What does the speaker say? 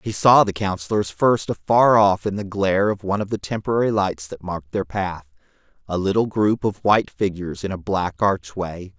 He saw the counselors first afar off in the glare of one of the temporary lights that marked their path, a little group of white figures in a black archway,